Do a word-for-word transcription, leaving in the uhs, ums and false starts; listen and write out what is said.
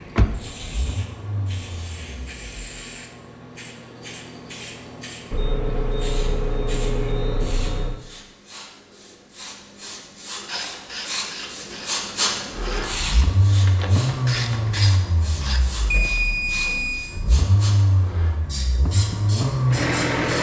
(no speech)